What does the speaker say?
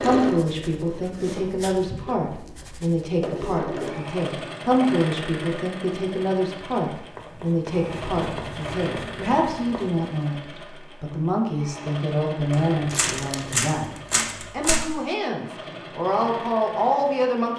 Some foolish people think they take another's part when they take the part and take. Some foolish people think they take another's part when they take the part and take. Perhaps you do not know it, but the monkeys think that all bananas belong to them. And make new hands, or I'll call all the other monkeys